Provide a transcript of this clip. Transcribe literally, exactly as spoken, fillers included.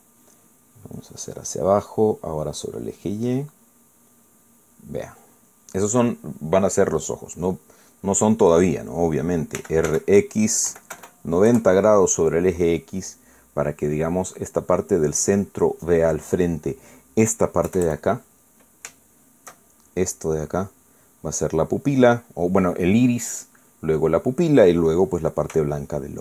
Vamos a hacer hacia abajo, ahora sobre el eje Y. Vean, esos son, van a ser los ojos, no, no son todavía, ¿no? Obviamente, R X noventa grados sobre el eje X para que, digamos, esta parte del centro vea al frente. Esta parte de acá, esto de acá, va a ser la pupila, o bueno, el iris, luego la pupila y luego pues la parte blanca del ojo.